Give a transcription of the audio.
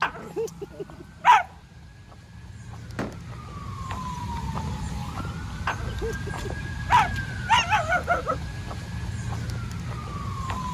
(no speech)